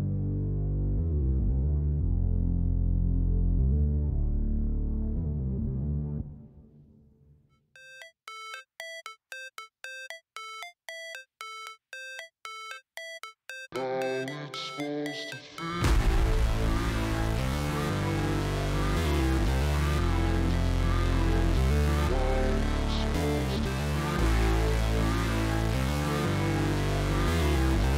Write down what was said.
(no speech)